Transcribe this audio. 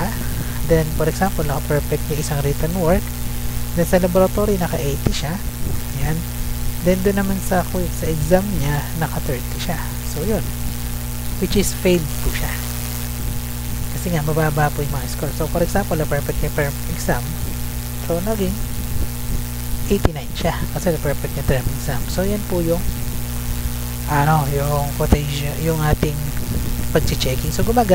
Then, for example, naka-perfect yung isang written work. Then, sa laboratory, naka-80 siya. Yan. Then, doon naman sa exam niya, naka-30 siya. So, yun. Which is failed po siya. Kasi nga, mababa po yung mga score. So, for example, na-perfect niya per exam. So, naging 89 siya. Kasi na-perfect niya term exam. So, yan po yung yung quotation, yung ating pag-checking. So,